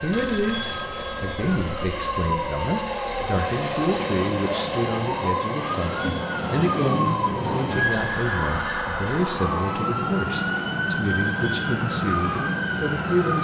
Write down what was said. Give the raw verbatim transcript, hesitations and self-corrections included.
Here it is! Again, exclaimed Ella, darting to a tree which stood on the edge of the park, and again pointing out a walk very similar to the first, meeting which ensued but a few inches